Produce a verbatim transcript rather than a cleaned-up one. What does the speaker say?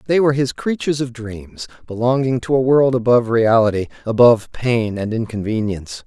They were his creatures of dreams, belonging to a world above reality, above pain and inconvenience.